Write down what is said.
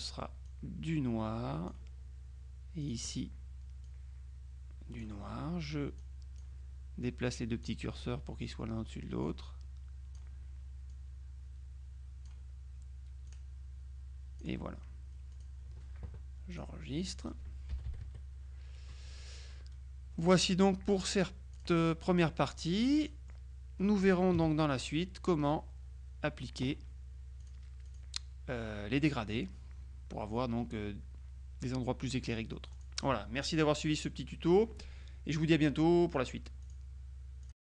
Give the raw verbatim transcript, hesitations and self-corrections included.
ce sera du noir. Et ici, du noir. Je déplace les deux petits curseurs pour qu'ils soient l'un au-dessus de l'autre. Et voilà. J'enregistre. Voici donc pour cette première partie. Nous verrons donc dans la suite comment appliquer euh, les dégradés pour avoir donc euh, des endroits plus éclairés que d'autres. Voilà, merci d'avoir suivi ce petit tuto et je vous dis à bientôt pour la suite.